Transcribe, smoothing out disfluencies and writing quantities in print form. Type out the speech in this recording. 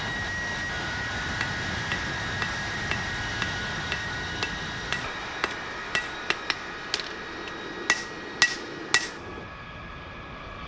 (no speech)